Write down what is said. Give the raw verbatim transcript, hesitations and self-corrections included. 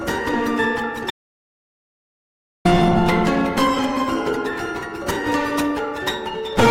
(no speech)